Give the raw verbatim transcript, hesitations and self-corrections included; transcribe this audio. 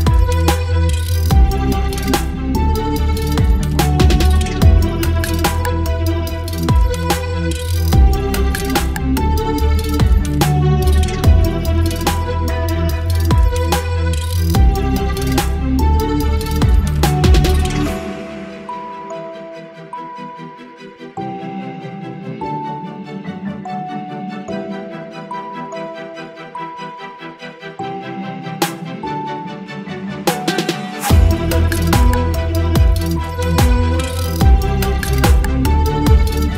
(no speech)